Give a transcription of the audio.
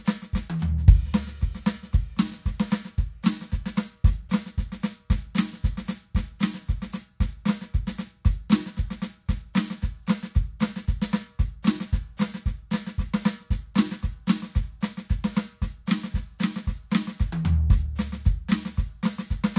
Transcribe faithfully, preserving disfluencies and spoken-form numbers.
(no speech)